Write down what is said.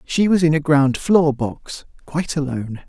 She was in a ground floor box, quite alone.